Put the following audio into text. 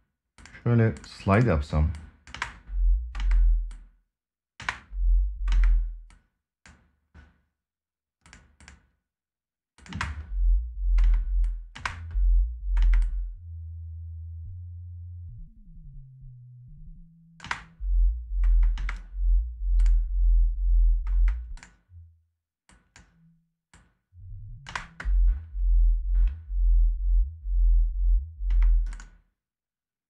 Şöyle slide yapsam.